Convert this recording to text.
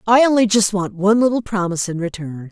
I only just want one little promise in return.